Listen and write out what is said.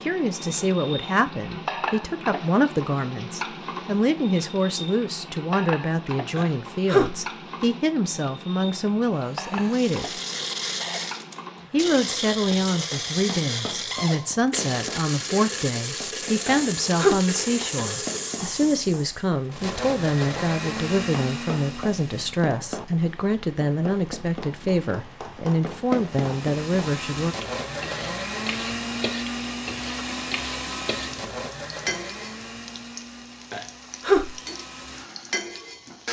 Curious to see what would happen, he took up one of the garments, and leaving his horse loose to wander about the adjoining fields, he hid himself among some willows and waited. He rode steadily on for 3 days, and at sunset on the 4th day he found himself on the seashore. As soon as he was come, he told them that God would deliver them from their present distress, and had granted them an unexpected favor, and informed them that a river should run.